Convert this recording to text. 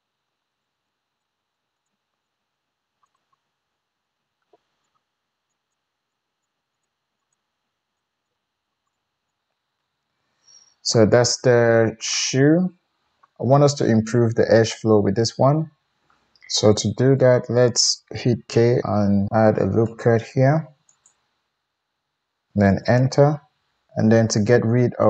So that's the shoe. I want us to improve the edge flow with this one. So to do that, let's hit K and add a loop cut here. Then enter. And then to get rid of